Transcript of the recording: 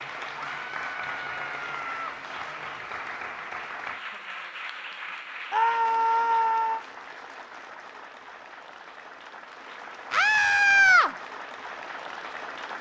(no speech)